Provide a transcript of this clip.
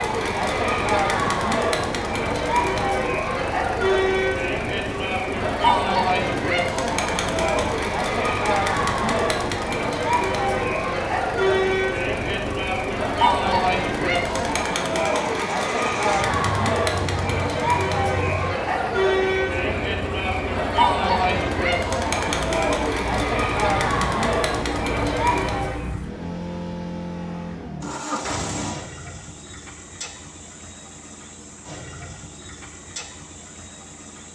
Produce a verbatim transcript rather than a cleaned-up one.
(no speech)